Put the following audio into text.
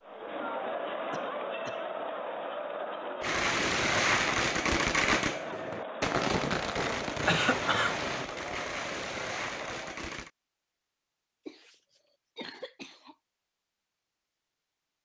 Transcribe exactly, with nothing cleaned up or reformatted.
(no speech)